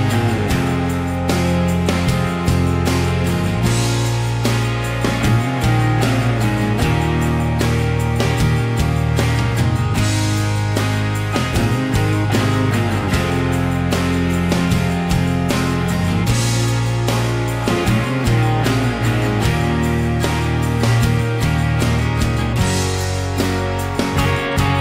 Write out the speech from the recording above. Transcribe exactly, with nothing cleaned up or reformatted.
(no speech)